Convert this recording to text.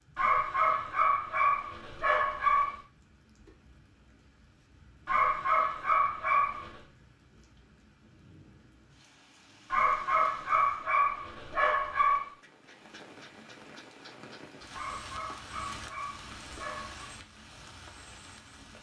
(no speech)